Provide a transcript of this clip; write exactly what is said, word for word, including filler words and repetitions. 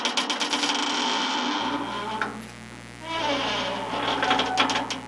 (no speech)